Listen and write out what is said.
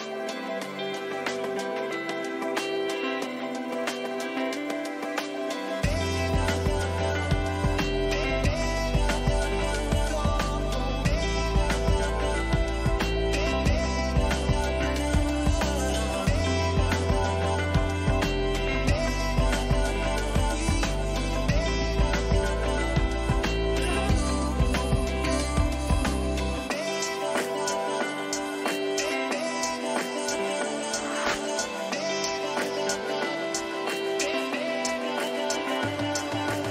(no speech)